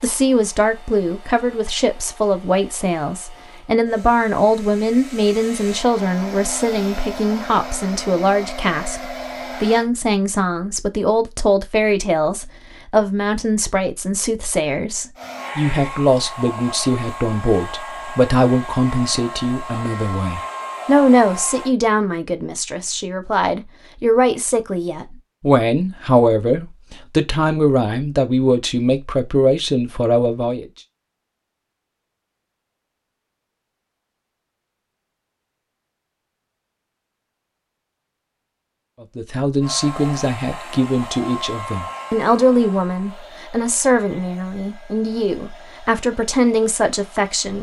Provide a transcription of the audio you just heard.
The sea was dark blue, covered with ships full of white sails, and in the barn old women, maidens, and children were sitting picking hops into a large cask. The young sang songs, but the old told fairy tales of mountain sprites and soothsayers. You have lost the goods you had on board, but I will compensate you another way. No, no, sit you down, my good mistress, she replied. You're right sickly yet. When, however, the time arrived that we were to make preparation for our voyage, of the 1,000 sequins I had given to each of them, an elderly woman, and a servant merely, and you, after pretending such affection,